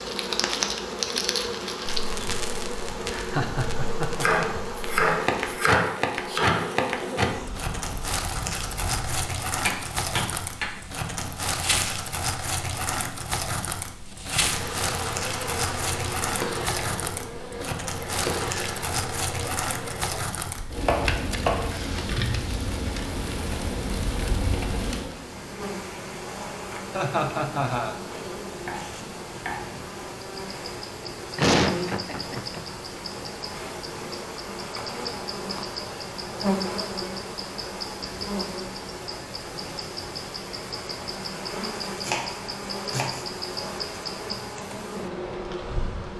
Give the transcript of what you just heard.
(no speech)